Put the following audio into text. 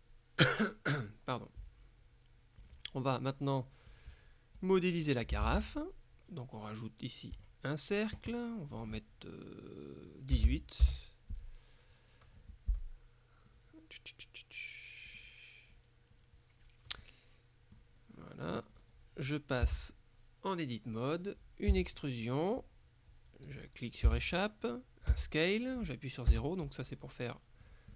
Pardon. On va maintenant modéliser la carafe. Donc on rajoute ici un cercle, on va en mettre 18. Voilà. Je passe en Edit Mode, une extrusion, je clique sur échappe, un scale, j'appuie sur 0, donc ça c'est pour faire